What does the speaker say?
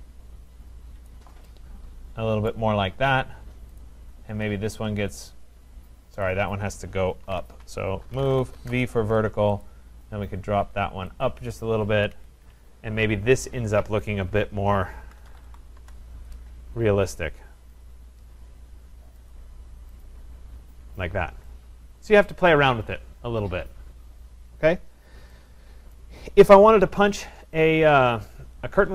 a little bit more like that, and maybe this one gets, sorry, that one has to go up. So move V for vertical, and we could drop that one up just a little bit, and maybe this ends up looking a bit more realistic, like that. So you have to play around with it a little bit. Okay? If I wanted to punch a curtain